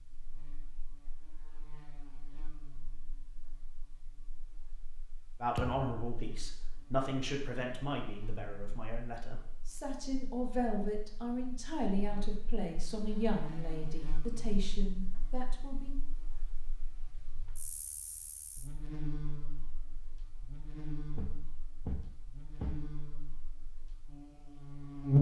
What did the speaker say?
About an honourable peace. Nothing should prevent my being the bearer of my own letter. Satin or velvet are entirely out of place on a young lady. The Tatian, that will be.